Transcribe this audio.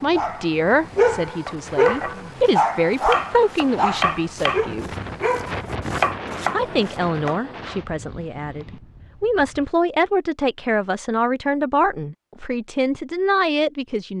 "My dear," said he to his lady, "it is very provoking that we should be so few." "I think, Elinor," she presently added, "we must employ Edward to take care of us in our return to Barton. Pretend to deny it, because you